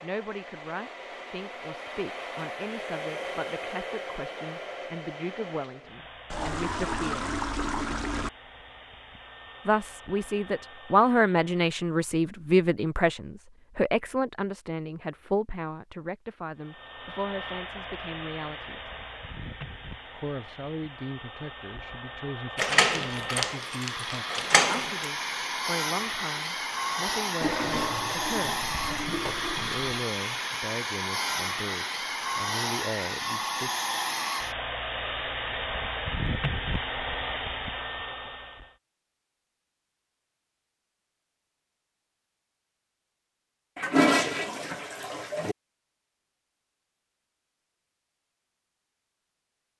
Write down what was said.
Nobody could write, think or speak on any subject but the Catholic question and the Duke of Wellington and Mr. Peel. Thus, we see that, while her imagination received vivid impressions, her excellent understanding had full power to rectify them before her fancies became realities. A corps of salaried Dean Protectors should be chosen for acting in the death of Dean Protector. After this, for a long time, nothing worse occurred. In Illinois, diagramists and birds are nearly all at least 6.